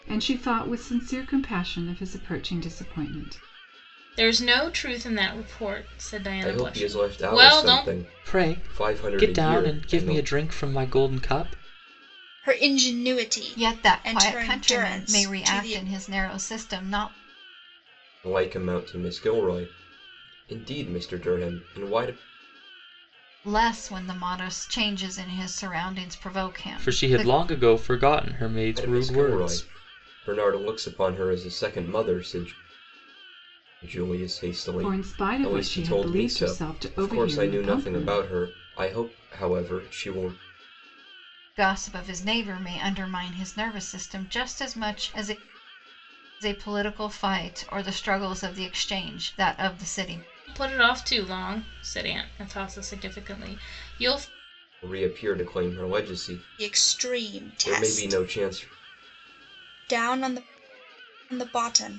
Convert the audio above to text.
and she thought with sincere compassion of his approaching disappointment. "There's no truth in that report," said Diana, blushing. I hope he has left Alice something. Pray, get down and give me a drink from my golden cup. Her ingenuity, yet that quiet countryman may react in his narrow system, not like amount to Miss Gilroy. Indeed, Mr. Durham, and why less when the modest changes in his surroundings provoke him. For she had long ago forgotten her maid's rude words. Bernardo looks upon her as a second mother, said Julius hastily. For in spite of what she had believed herself to overhear, of course I knew nothing about her. I hope, however, she won't. Gossip of his neighbor may undermine his nervous system just as much as a political fight or the struggles of the exchange, that of the city. Put it off too long, said Aunt Atossa significantly. You'll reappear to claim her legacy. The extreme test. There may be no chance. Down on the bottom,